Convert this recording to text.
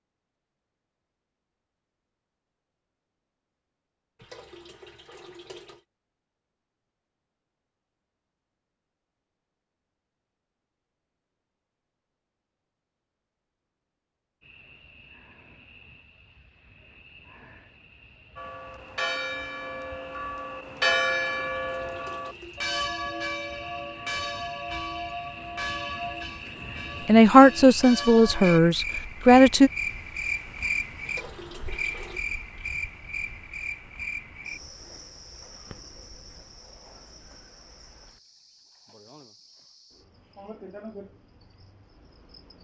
In a heart so sensible as hers, gratitude